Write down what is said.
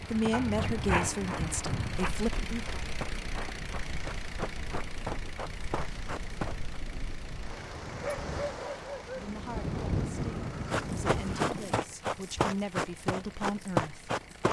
The man met her gaze for an instant. They flipped. In the heart of the state is an empty place which can never be filled upon earth.